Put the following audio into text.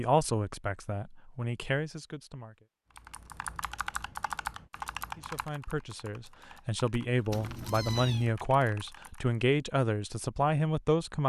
He also expects that, when he carries his goods to market, he shall find purchasers, and shall be able, by the money he acquires, to engage others to supply him with those commodities